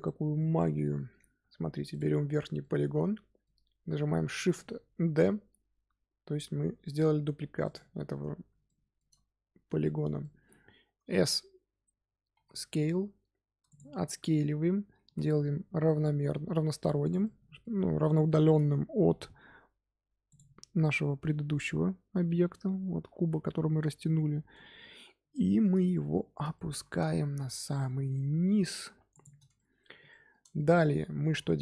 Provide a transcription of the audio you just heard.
Какую магию? Смотрите, берем верхний полигон, нажимаем Shift-D, то есть мы сделали дубликат этого полигона. S-Scale, отскейливаем, делаем равномерно, равносторонним, равноудаленным от нашего предыдущего объекта, вот куба, который мы растянули. И мы его опускаем на самый низ. Далее мы что делаем?